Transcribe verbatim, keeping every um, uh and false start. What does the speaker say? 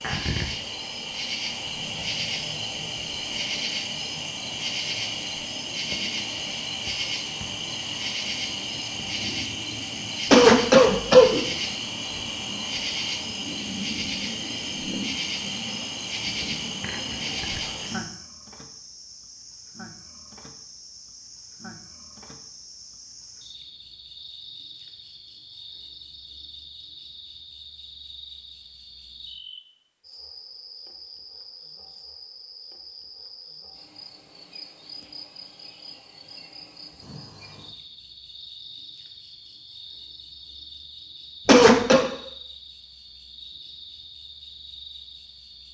(no speech)